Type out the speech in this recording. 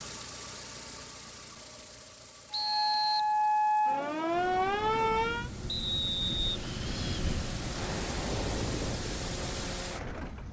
(no speech)